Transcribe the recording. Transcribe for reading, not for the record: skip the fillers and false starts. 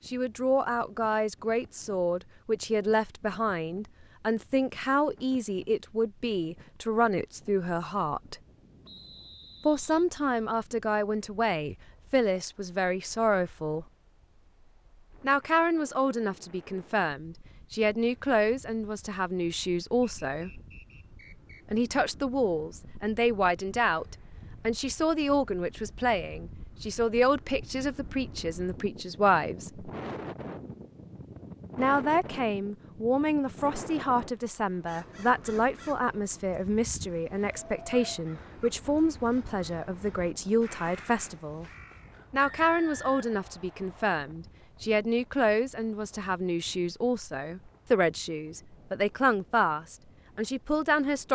She would draw out Guy's great sword, which he had left behind, and think how easy it would be to run it through her heart. For some time after Guy went away, Phyllis was very sorrowful. Now Karen was old enough to be confirmed. She had new clothes and was to have new shoes also. And he touched the walls, and they widened out, and she saw the organ which was playing. She saw the old pictures of the preachers and the preachers' wives. Now there came, warming the frosty heart of December, that delightful atmosphere of mystery and expectation which forms one pleasure of the great Yuletide festival. Now Karen was old enough to be confirmed. She had new clothes and was to have new shoes also, the red shoes, but they clung fast, and she pulled down her